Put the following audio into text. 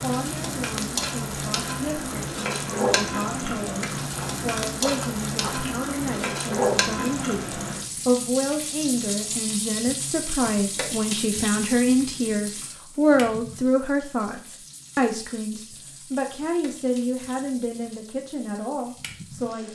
Of Will's anger and Jenna's surprise when she found her in tears whirled through her thoughts. Ice creams. But Caddy said you hadn't been in the kitchen at all, so I